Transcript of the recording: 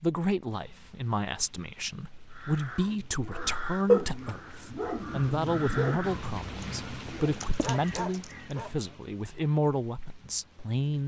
The great life, in my estimation, would be to return to Earth and battle with mortal problems, but equipped mentally and physically with immortal weapons. Plain